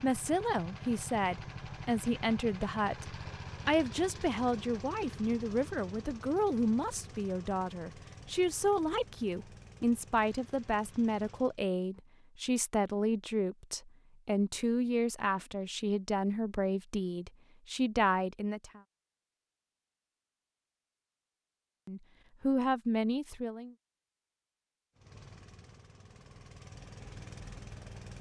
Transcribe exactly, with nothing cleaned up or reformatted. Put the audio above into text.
"Masilo," he said, as he entered the hut, "I have just beheld your wife near the river with a girl who must be your daughter. She is so like you." In spite of the best medical aid, she steadily drooped, and two years after she had done her brave deed, she died in the town. Who have many thrilling